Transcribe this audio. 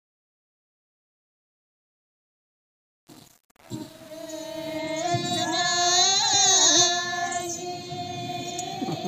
(no speech)